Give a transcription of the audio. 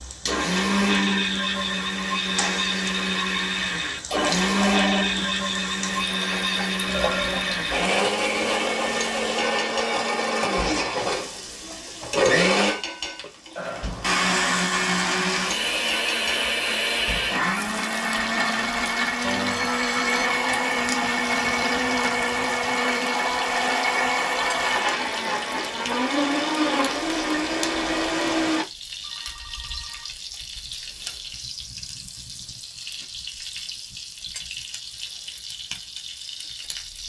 (no speech)